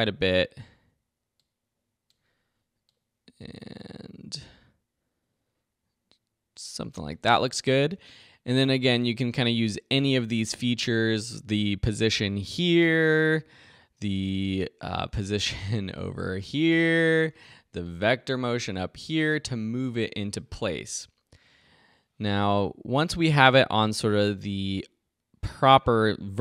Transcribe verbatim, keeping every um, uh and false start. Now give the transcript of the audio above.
quite a bit. And something like that looks good. And then again, you can kind of use any of these features, the position here, the uh, position over here, the vector motion up here to move it into place. Now, once we have it on sort of the proper